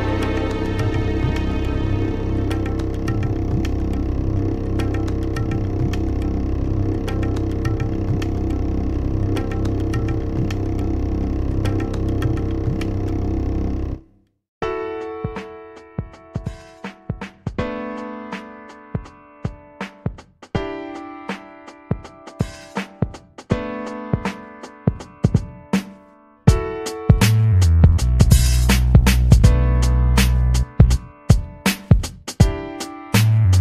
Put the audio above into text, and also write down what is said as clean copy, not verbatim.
(no speech)